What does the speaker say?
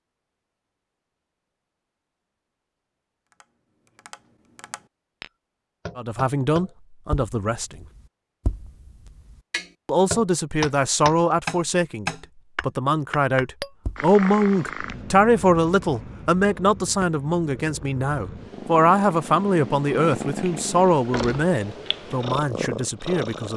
God of having done, and of the resting. Also disappear thy sorrow at forsaking it. But the man cried out, O Mung, tarry for a little, and make not the sign of Mung against me now, for I have a family upon the earth with whom sorrow will remain, though mine should disappear because of